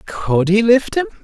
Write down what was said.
Could he lift him?